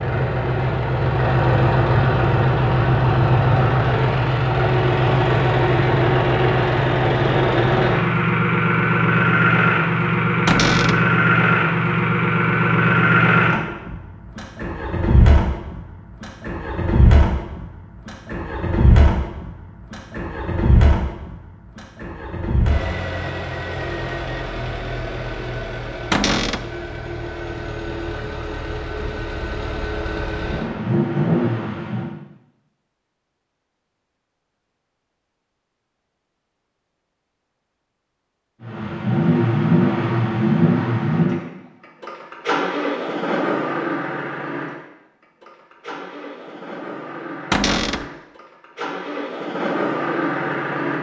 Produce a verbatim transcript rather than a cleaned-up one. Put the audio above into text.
(no speech)